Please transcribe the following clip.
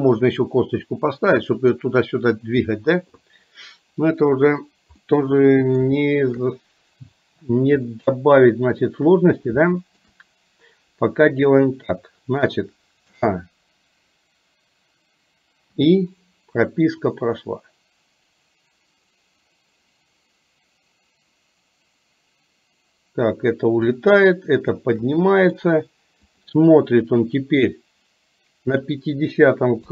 Можно еще косточку поставить, чтобы ее туда-сюда двигать, да? Но это уже тоже не добавить, значит, сложности, да? Пока делаем так. Значит, и прописка прошла. Так, это улетает, это поднимается. Смотрит он теперь на 50-м